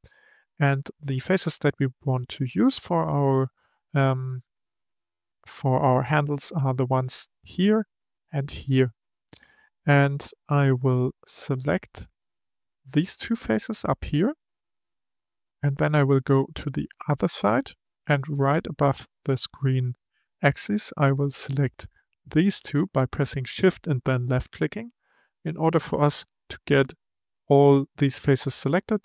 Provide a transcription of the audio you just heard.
And the faces that we want to use for our handles are the ones here and here. And I will select these two faces up here. And then I will go to the other side, and right above the screen axis, I will select these two by pressing Shift and then left clicking in order for us to get all these faces selected